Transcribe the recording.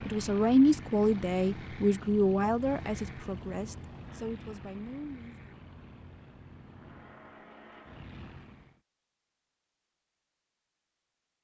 It was a rainy, squally day, which grew wilder as it progressed, so it was by no means the